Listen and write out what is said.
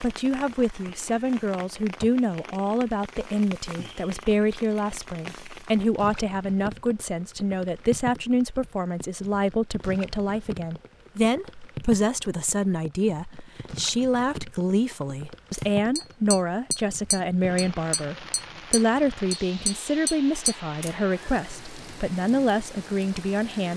But you have with you 7 girls who do know all about the enmity that was buried here last spring, and who ought to have enough good sense to know that this afternoon's performance is liable to bring it to life again." Then, possessed with a sudden idea, she laughed gleefully. It was Anne, Nora, Jessica, and Marion Barber, the latter 3 being considerably mystified at her request, but nonetheless agreeing to be on hand